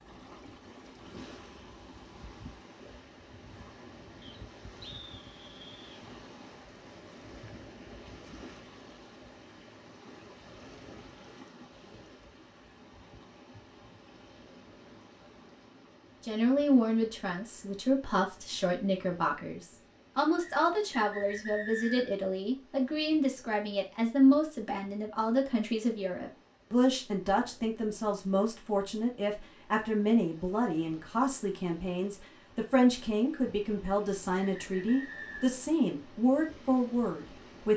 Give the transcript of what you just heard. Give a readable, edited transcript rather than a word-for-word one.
Generally worn with trunks, which were puffed short knickerbockers. Almost all the travelers who have visited Italy agree in describing it as the most abandoned of all the countries of Europe. English and Dutch think themselves most fortunate if, after many bloody and costly campaigns, the French king could be compelled to sign a treaty, the same, word for word, with